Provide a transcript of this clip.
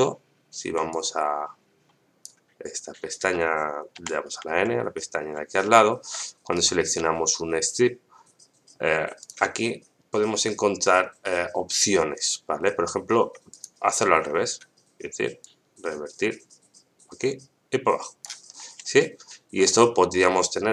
si vamos a esta pestaña, le damos a la N, a la pestaña de aquí al lado, cuando seleccionamos un strip, aquí podemos encontrar opciones, ¿vale? Por ejemplo, hacerlo al revés, es decir, revertir aquí y por abajo, ¿sí? Y esto podríamos tener